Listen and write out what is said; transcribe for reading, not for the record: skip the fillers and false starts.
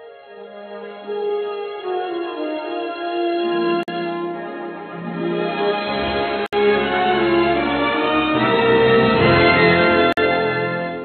(no speech)